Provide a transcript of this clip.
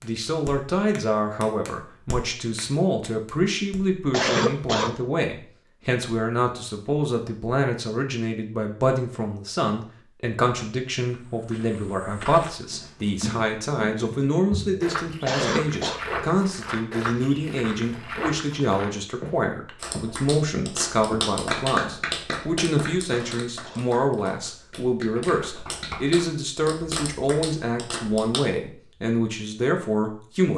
The solar tides are, however, much too small to appreciably push any planet away. Hence we are not to suppose that the planets originated by budding from the Sun, in contradiction of the nebular hypothesis. These high tides of enormously distant past ages constitute the denuding agent which the geologist required, its motion discovered by the clouds, which in a few centuries, more or less, will be reversed. It is a disturbance which always acts one way, and which is therefore cumulative.